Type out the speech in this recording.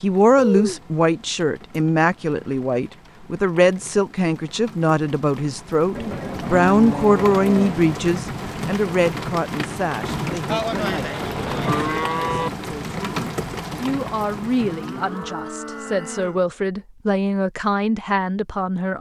He wore a loose white shirt, immaculately white, with a red silk handkerchief knotted about his throat, brown corduroy knee breeches, and a red cotton sash. You are really unjust, said Sir Wilfrid, laying a kind hand upon her